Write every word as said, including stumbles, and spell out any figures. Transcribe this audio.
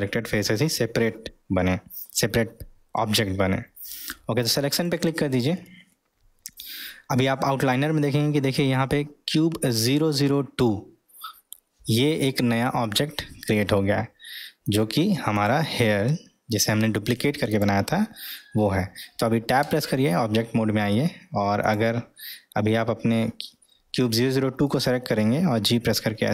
Selected faces ही separate बने, separate object बने। Okay, तो सिलेक्शन पे क्लिक कर दीजिए। अभी आप आउटलाइनर में देखेंगे कि देखिए यहाँ पे क्यूब ज़ीरो ज़ीरो टू ये एक नया ऑब्जेक्ट क्रिएट हो गया है जो कि हमारा हेयर जिसे हमने डुप्लीकेट करके बनाया था वो है। तो अभी टैब प्रेस करिए, ऑब्जेक्ट मोड में आइए, और अगर अभी आप अपने क्यूब ज़ीरो ज़ीरो टू को सेलेक्ट करेंगे और जी प्रेस करके